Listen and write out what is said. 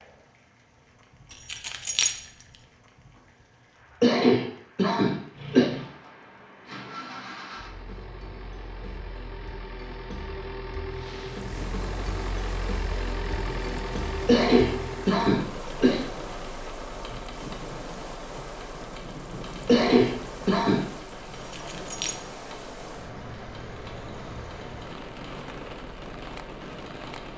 (no speech)